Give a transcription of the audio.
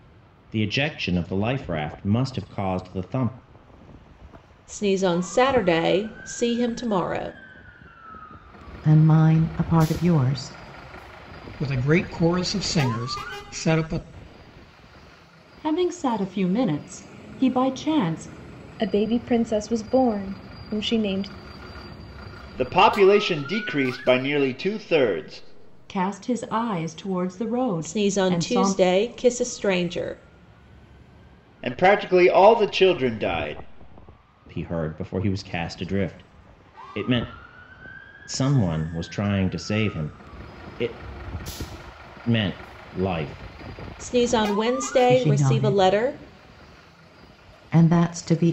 The ejection of the life raft must have caused the thump. Sneeze on Saturday, see him tomorrow. And mine a part of yours. With a great chorus of singers, set up a... Having sat a few minutes, he by chance... A baby princess was born, whom she named... The population decreased by nearly 2/3. Cast his eyes towards the road. Sneeze on Tuesday, kiss a stranger. And practically all the children died. He heard before he was cast adrift. It meant someone was trying to save him. It meant life. Sneeze on Wednesday, receive a letter. And that's to be